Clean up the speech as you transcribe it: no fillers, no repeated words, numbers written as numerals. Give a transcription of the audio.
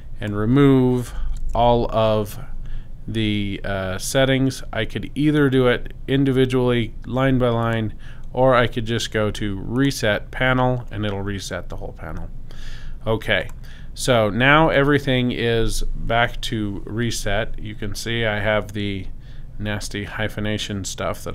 and remove all of the settings. I could either do it individually, line by line, or I could just go to reset panel and it'll reset the whole panel. Okay, so now everything is back to reset. You can see I have the nasty hyphenation stuff that